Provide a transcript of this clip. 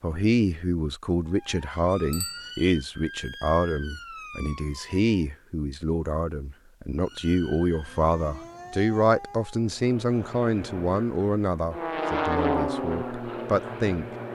For he who was called Richard Harding is Richard Arden, and it is he who is Lord Arden, and not you or your father. Do right often seems unkind to one or another, said the Longest Walk, but think,